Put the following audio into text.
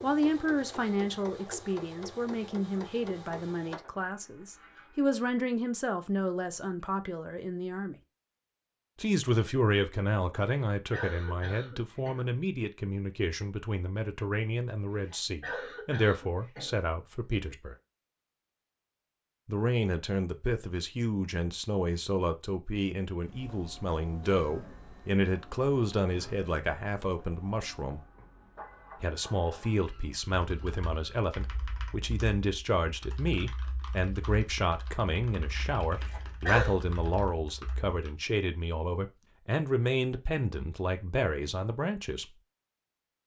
While the emperor's financial expedients were making him hated by the moneyed classes, he was rendering himself no less unpopular in the army. Seized with a fury of canal-cutting, I took it in my head to form an immediate communication between the Mediterranean and the Red Sea, and therefore set out for Petersburg. The rain had turned the pith of his huge and snowy sola topee into an evil-smelling dough, and it had closed on his head like a half-opened mushroom. He had a small field-piece mounted with him on his elephant, which he then discharged at me, and the grape-shot coming in a shower rattled in the laurels that covered and shaded me all over, and remained pendant like berries on the branches.